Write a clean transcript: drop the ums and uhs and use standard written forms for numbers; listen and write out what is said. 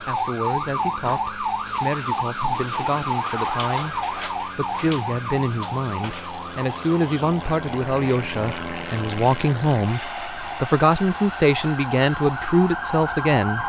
Afterwards, as he talked, Smerdyakov had been forgotten for the time, but still he had been in his mind, and as soon as Ivan parted with Alyosha and was walking home, the forgotten sensation began to obtrude itself again